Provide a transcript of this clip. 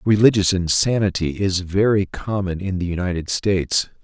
Religious insanity is very common in the United States.